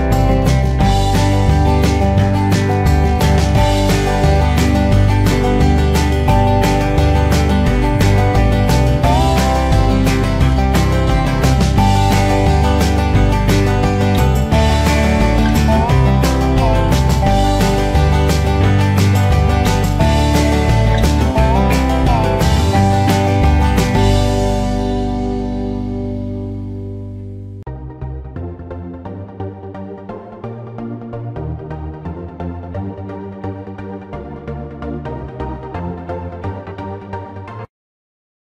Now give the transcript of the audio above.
(no speech)